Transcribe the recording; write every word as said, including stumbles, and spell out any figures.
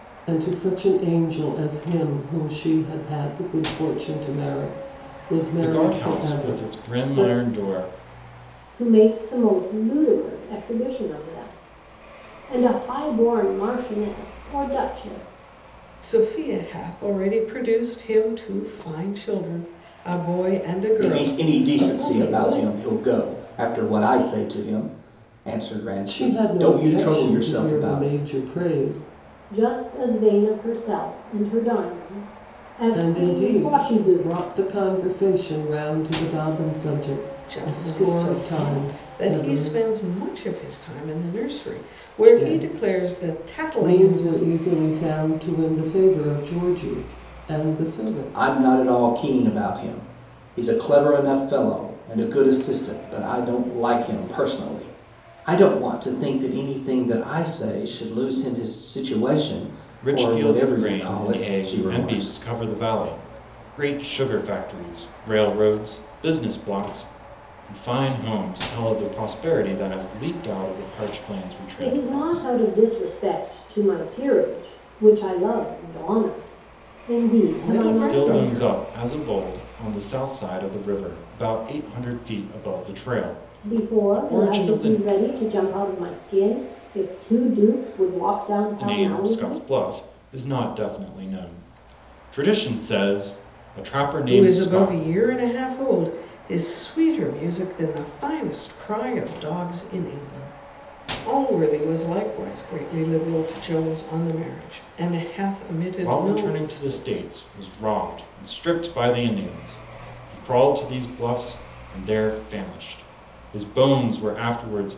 And to such an angel as him whom she had had the good fortune to marry, was married forever. The guardhouse with its grim iron door. Who makes the most ludicrous exhibition of them. And a high-born marchioness or duchess. Sophia hath already produced him two fine children, a boy and a girl. If he's any decency about him, he'll go after what I say to him, answered Ransford. She had no Don't you trouble yourself about it. Major praise. Just as vain of herself and her diamonds, as and indeed brought the conversation round to the Dobbin subject a score of times. That he spends much of his time in the nursery, where yeah. he declares that tattling were easily found to win the favor of Georgie and the servant. I'm not at all keen about him. He's a clever enough fellow and a good assistant, but I don't like him personally. I don't want to think that anything that I say should lose him his situation, Rich or fields whatever of grain you call it, and, and beasts cover the valley. Great sugar factories, railroads, business blocks, and fine homes tell of the prosperity that has leaked out of the parched plains we tread. It is not out of disrespect to my peerage, which I love and honor. Indeed, it still looms up, as of old, on the south side of the river, about eight hundred feet above the trail. Before, I should be ready to jump out of my skin if two dukes would walk down the name of Scott's Bluff is not definitely known. Tradition says a trapper named Who is Scott, about a year and a half old, is sweeter music than the finest cry of dogs in England. Allworthy was likewise greatly liberal to Jones on the marriage, and hath omitted While no returning to the States, was robbed and stripped by the Indians. He crawled to these bluffs and there famished. His bones were afterwards